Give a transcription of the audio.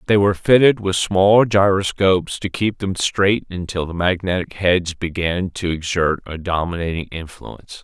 They were fitted with small gyroscopes to keep them straight until the magnetic heads began to exert a dominating influence.